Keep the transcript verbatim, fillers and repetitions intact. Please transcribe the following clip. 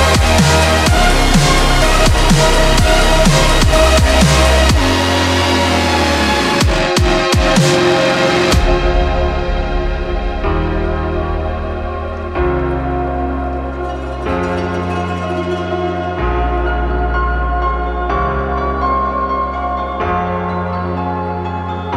(no speech)